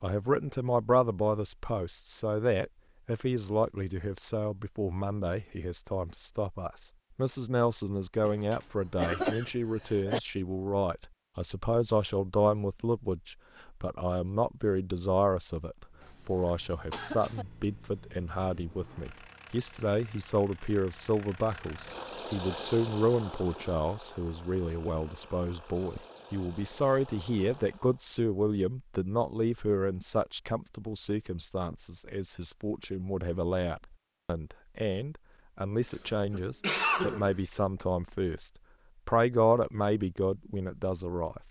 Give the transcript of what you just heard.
I have written to my brother by this post, so that, if he is likely to have sailed before Monday, he has time to stop us. Mrs. Nelson is going out for a day. When she returns, she will write. I suppose I shall dine with Lutwidge, but I am not very desirous of it, for I shall have Sutton, Bedford, and Hardy with me. Yesterday he sold a pair of silver buckles. He would soon ruin poor Charles, who is really a well-disposed boy. You will be sorry to hear that good Sir William did not leave her in such comfortable circumstances as his fortune would have allowed, and, unless it changes, it may be some time first. Pray God it may be good when it does arrive.